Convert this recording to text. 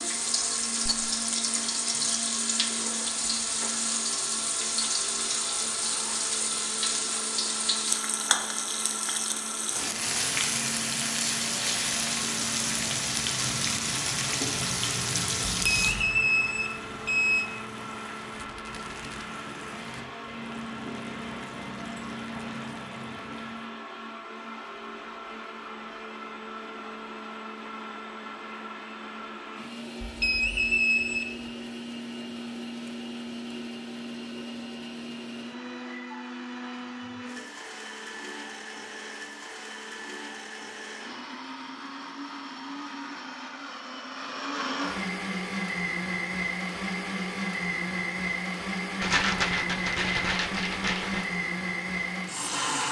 (no speech)